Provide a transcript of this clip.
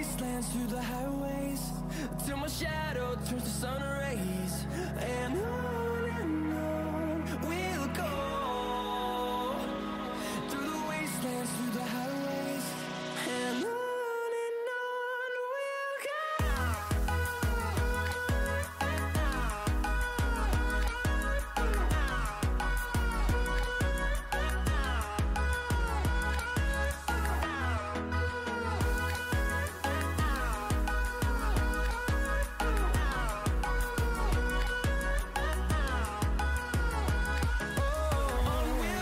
wastelands, through the highways, till my shadow turns to sun rays. And on we'll go, through the wastelands, through the highways, and on.